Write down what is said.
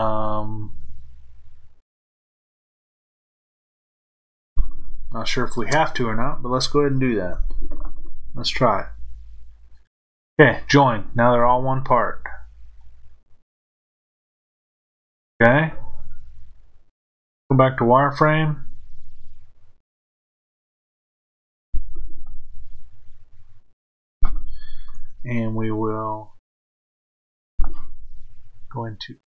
Not sure if we have to or not, but let's go ahead and do that. Let's try it. Okay, join. Now they're all one part. Okay. Go back to wireframe. And we will go into